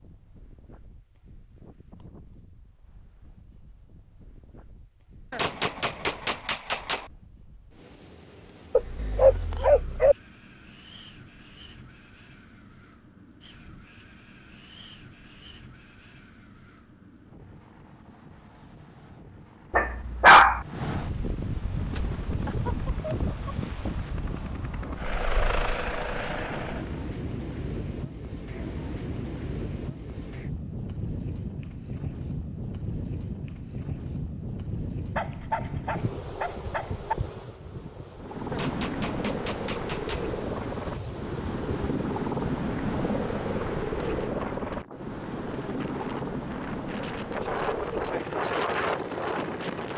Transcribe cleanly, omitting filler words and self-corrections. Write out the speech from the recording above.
(no speech)